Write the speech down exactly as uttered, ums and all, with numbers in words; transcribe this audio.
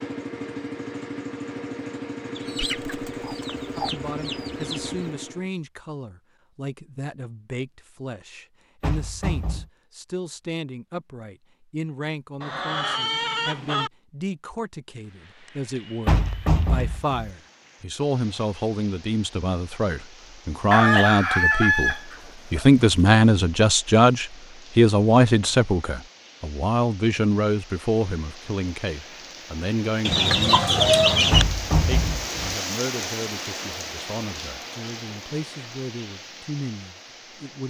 Top to bottom has assumed a strange color, like that of baked flesh, and the saints, still standing upright in rank on the crosses, have been decorticated, as it were, by fire. He saw himself holding the Deemster by the throat and crying aloud to the people, "You think this man is a just judge? He is a whited sepulchre." A wild vision rose before him of killing Kate, and then going to the Kate, I have murdered her because you have dishonoured her. In places where there were too many, it would